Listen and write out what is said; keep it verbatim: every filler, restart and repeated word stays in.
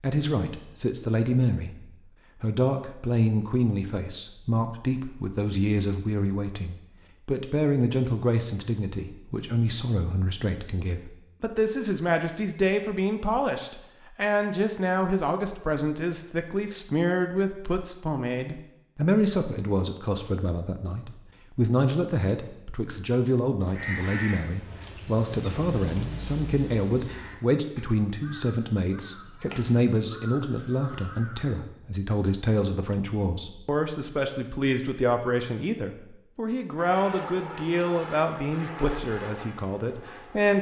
At his right sits the Lady Mary, her dark, plain, queenly face marked deep with those years of weary waiting, but bearing the gentle grace and dignity which only sorrow and restraint can give. But this is His Majesty's day for being polished, and just now his august present is thickly smeared with Put's pomade. A merry supper it was at Cosford Manor that night, with Nigel at the head, betwixt the jovial old knight and the Lady Mary, whilst at the farther end Samkin Aylward, wedged between two servant maids, kept his neighbours in alternate laughter and terror as he told his tales of the French wars. Horace especially pleased with the operation either, for he growled a good deal about being butchered, as he called it, and